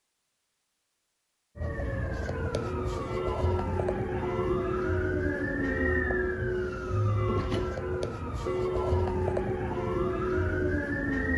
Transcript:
(no speech)